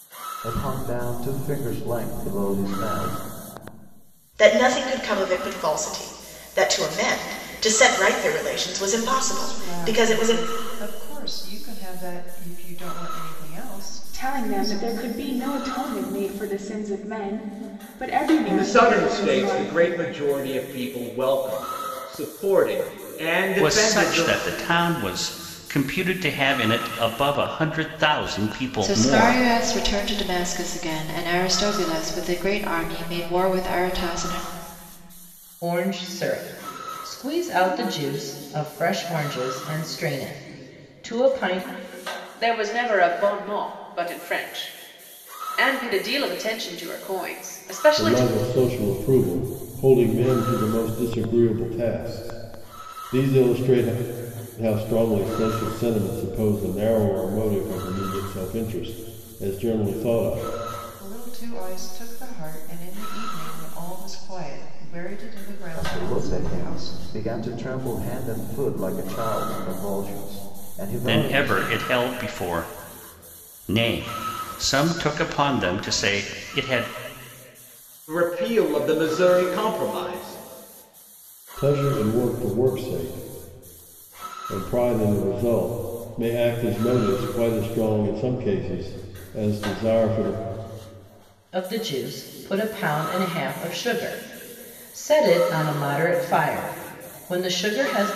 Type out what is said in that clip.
It hung down 2 fingers' length below his mouth. That nothing could come of it but falsity. That to amend, to set right their relations, was impossible, because it was Of course, you can have that if you don't want anything else. Telling them that there could be no atonement made for the sins of men, but everyone... In the southern states, the great majority of people welcomed, supported, and defended... was such that the town was computed to have in it above 100,000 people more. So Scaurus returned to Damascus again, and Aristobulus with a great army made war with Aretas and... Orange syrup. Squeeze out the juice of fresh oranges and strain it. To a pint... There was never a bon mot, but in French. Anne paid a deal of attention to her coins, especially to... The love of social approval, holding men to the most disagreeable tasks. These illustrate how strongly social sentiments oppose the narrower motive of immediate self-interest, as generally thought of. The little 2 eyes took the heart, and in the evening, when all was quiet, buried it in the ground outside the house, began to tremble hand and foot like a child in convulsions. Than ever it held before. Nay, some took upon them to say it had repeal of the Missouri Compromise. Pleasure in work for work's sake, and pride in the result, may act as motives quite as strong in some cases as desire for the... Of the juice, put 1.5 pounds of sugar. Set it on a moderate fire. When the sugar has